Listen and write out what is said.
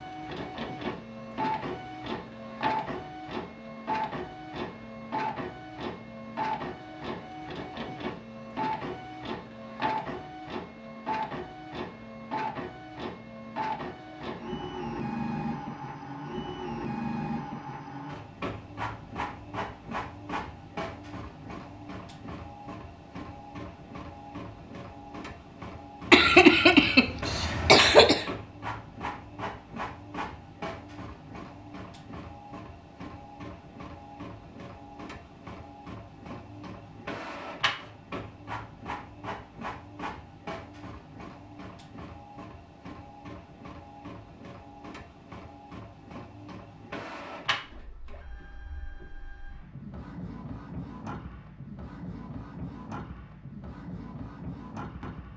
(no speech)